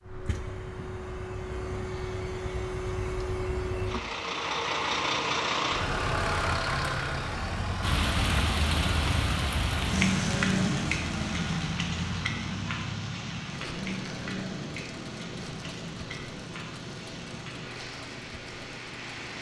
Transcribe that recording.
(no speech)